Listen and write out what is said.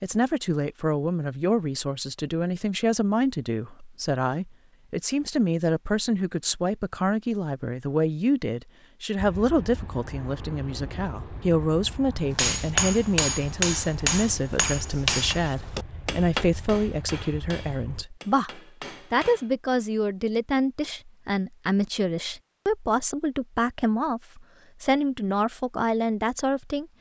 "It's never too late for a woman of your resources to do anything she has a mind to do," said I. "It seems to me that a person who could swipe a Carnegie library the way you did should have little difficulty in lifting a musicale." He arose from the table and handed me a daintily scented missive addressed to Mrs. Shadd, and I faithfully executed her errand. "Bah! That is because you are dilettantish and amateurish. If it were possible to pack him off, send him to Norfolk Island, that sort of thing,